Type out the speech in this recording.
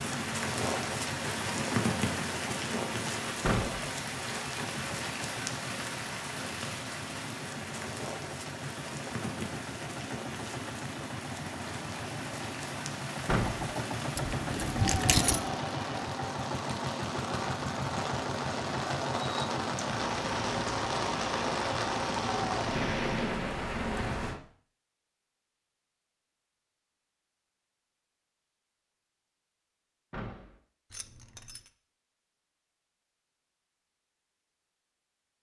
(no speech)